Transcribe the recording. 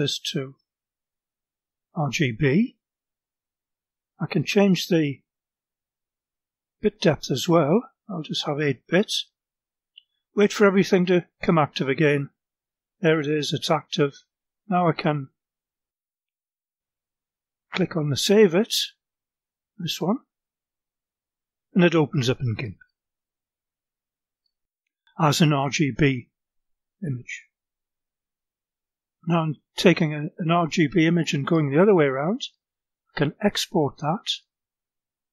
this to RGB. I can change the bit depth as well. I'll just have 8 bits. Wait for everything to come active again. There it is, it's active. Now I can click on the Save It, this one, and it opens up in GIMP as an RGB image. Now I'm taking an RGB image and going the other way around. I can export that